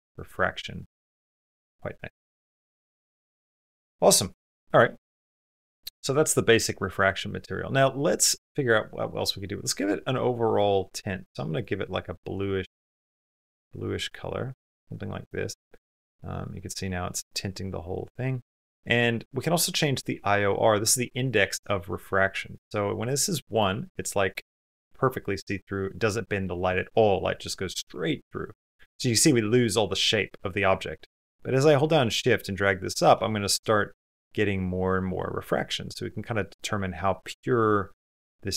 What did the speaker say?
refraction. Quite nice. Awesome. All right. So that's the basic refraction material. Now let's figure out what else we could do. Let's give it an overall tint. So I'm going to give it like a bluish color, something like this. You can see now it's tinting the whole thing. And we can also change the IOR. This is the index of refraction. So when this is 1, it's like perfectly see-through. It doesn't bend the light at all. Light just goes straight through. So you see we lose all the shape of the object. But as I hold down Shift and drag this up, I'm going to start getting more and more refraction. So we can kind of determine how pure this